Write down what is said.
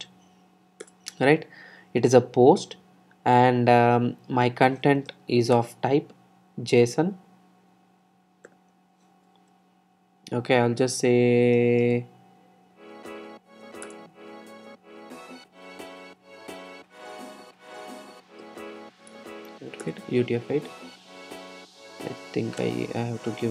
post, right? It is a post, and my content is of type JSON. Okay, I'll just say UTF-8. I think I have to give